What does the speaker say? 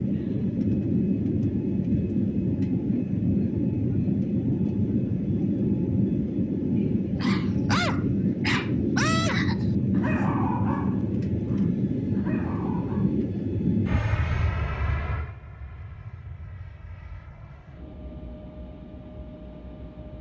(no speech)